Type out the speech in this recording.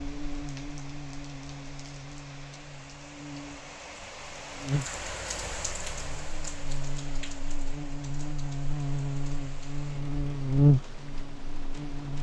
(no speech)